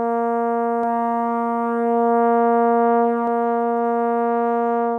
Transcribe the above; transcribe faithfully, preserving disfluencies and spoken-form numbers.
(no speech)